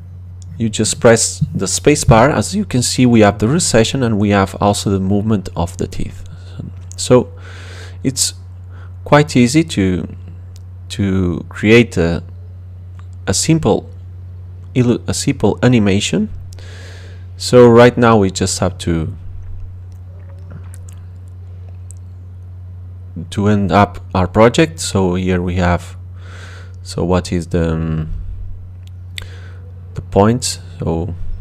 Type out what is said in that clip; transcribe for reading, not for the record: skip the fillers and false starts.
You just press the space bar. As you can see, we have the recession and we have also the movement of the teeth. So it's quite easy to create a simple animation. So right now we just have to end up our project. So here we have, so what is the points? So